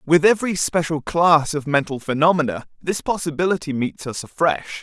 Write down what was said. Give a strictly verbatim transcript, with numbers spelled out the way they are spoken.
With every special class of mental phenomena, this possibility meets us afresh.